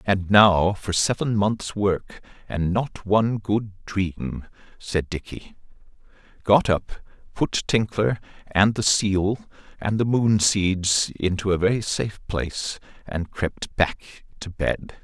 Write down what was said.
"And now for 7 months' work, and not one good dream," said Dicky. Got up, put Tinkler and the seal and the moon seeds into a very safe place, and crept back to bed.